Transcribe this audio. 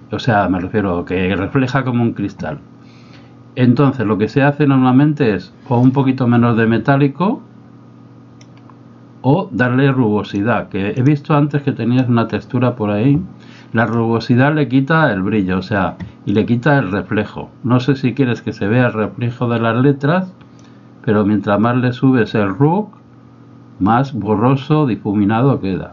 O sea, me refiero que refleja como un cristal. Entonces lo que se hace normalmente es o un poquito menos de metálico o darle rugosidad, que he visto antes que tenías una textura por ahí. La rugosidad le quita el brillo, o sea, y le quita el reflejo. No sé si quieres que se vea el reflejo de las letras, pero mientras más le subes el rug, más borroso, difuminado queda.